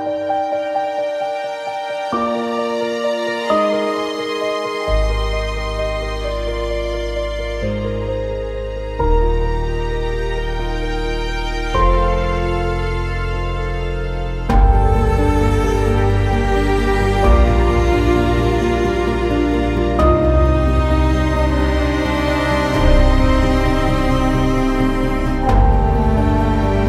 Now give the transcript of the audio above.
(no speech)